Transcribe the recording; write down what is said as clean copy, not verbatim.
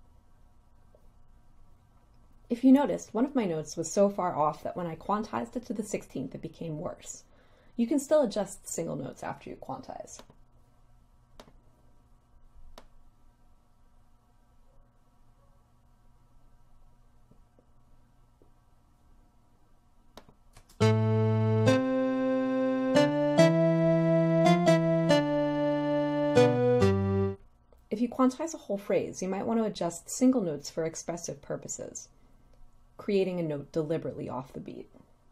If you noticed, one of my notes was so far off that when I quantized it to the 16th, it became worse. You can still adjust single notes after you quantize. If you quantize a whole phrase, you might want to adjust single notes for expressive purposes, creating a note deliberately off the beat.